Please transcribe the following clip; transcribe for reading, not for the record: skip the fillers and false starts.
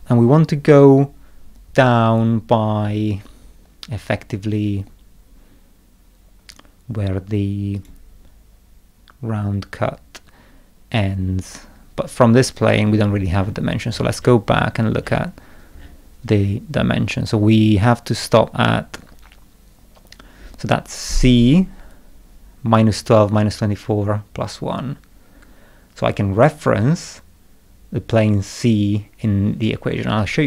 and we want to go down by effectively where the round cut ends. But from this plane we don't really have a dimension, so let's go back and look at the dimension. So we have to stop at, so that's C minus 12 minus 24 plus 1. So I can reference the plane C in the equation. I'll show